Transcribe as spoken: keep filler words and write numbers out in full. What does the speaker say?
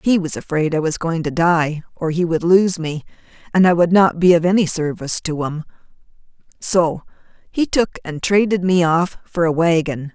He was afraid I was going to die, or he would lose me, and I would not be of any service to him. So he took and traded me off for a wagon,